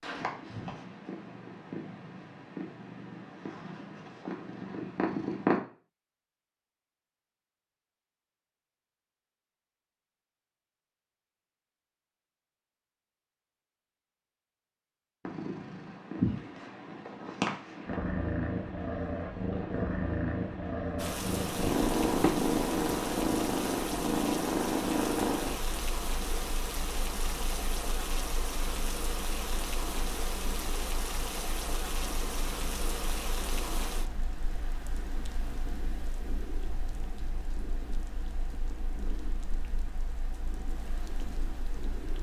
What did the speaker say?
(no speech)